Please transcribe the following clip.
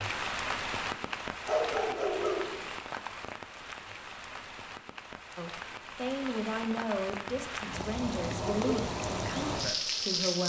A pain without no distance renders belief a comfort to her